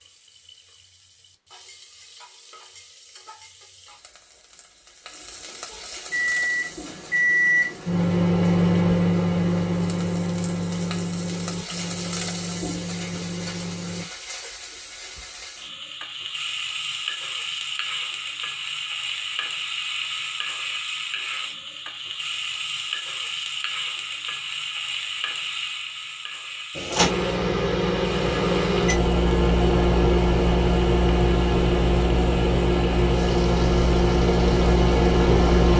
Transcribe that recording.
(no speech)